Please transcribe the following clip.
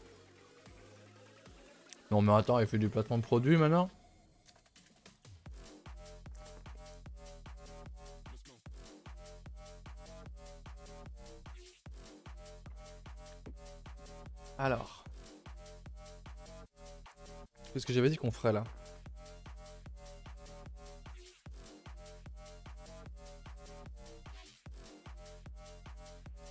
Non mais attends, il fait du placement de produit maintenant? Alors. Qu'est-ce que j'avais dit qu'on ferait là?